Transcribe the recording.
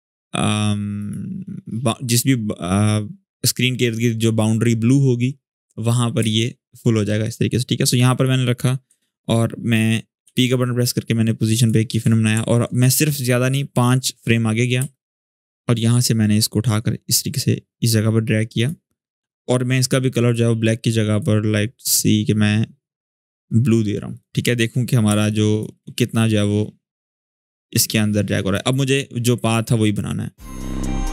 जिस भी स्क्रीन के इर्द गिर्द जो बाउंड्री ब्लू होगी वहाँ पर ये फुल हो जाएगा इस तरीके से, ठीक है। सो यहाँ पर मैंने रखा और मैं पी का बटन प्रेस करके मैंने पोजीशन पे एक की फ्रेम बनाया और मैं सिर्फ ज़्यादा नहीं 5 फ्रेम आगे गया और यहाँ से मैंने इसको उठाकर इस तरीके से इस जगह पर ड्रैग किया और मैं इसका भी कलर जो है ब्लैक की जगह पर लाइक सी कि मैं ब्लू दे रहा हूँ, ठीक है। देखूँ कि हमारा जो कितना जो है वो इसके अंदर ड्रैग हो रहा है। अब मुझे जो पाथ था वही बनाना है।